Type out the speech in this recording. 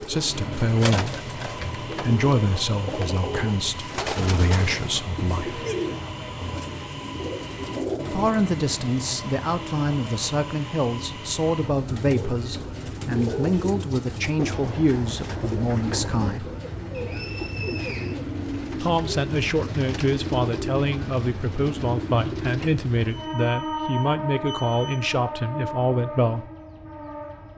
Sister, farewell. Enjoy thyself as thou canst over the ashes of life. Far in the distance, the outline of the circling hills soared above the vapors and mingled with the changeful hues of the morning sky. Tom sent a short note to his father telling of the proposed long flight and intimated that he might make a call in Shopton if all went well.